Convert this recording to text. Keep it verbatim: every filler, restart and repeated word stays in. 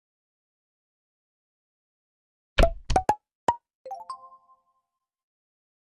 (no speech)